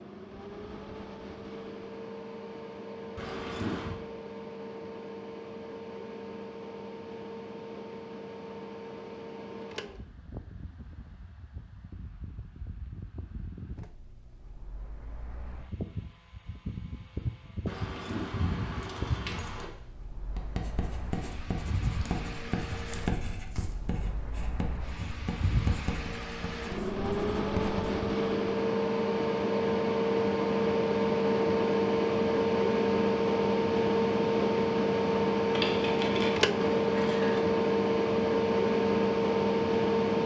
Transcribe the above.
(no speech)